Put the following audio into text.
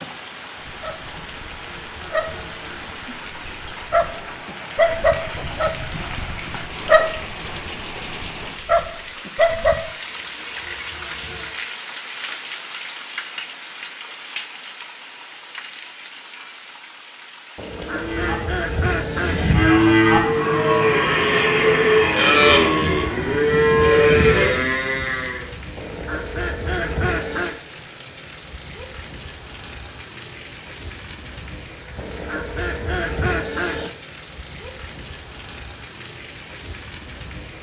(no speech)